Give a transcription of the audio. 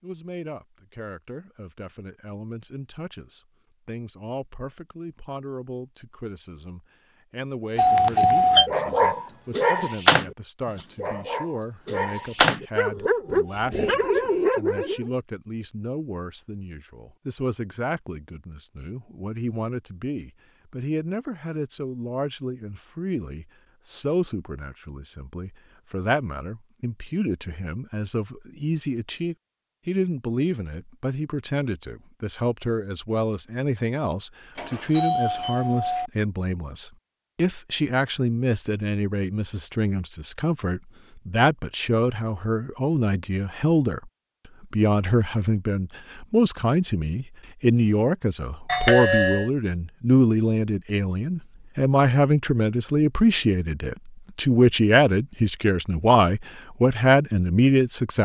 It was made up, the character, of definite elements and touches, things all perfectly ponderable to criticism, and the way for her to meet criticism was evidently at the start to be sure her makeup had the last touch, and that she looked at least no worse than usual. This was exactly, goodness knew, what he wanted to be, but he had never had it so largely and freely, so supernaturally simply, for that matter, imputed to him as of easy achievement. He didn't believe in it, but he pretended to. This helped her, as well as anything else, to treat him as harmless and blameless. If she actually missed, at any rate, Mrs. Stringham's discomfort, that but showed how her own idea held her. Beyond her having been most kind to me in New York as a poor, bewildered, and newly landed alien, and my having tremendously appreciated it. To which he added, he scarce knew why, what had an immediate success.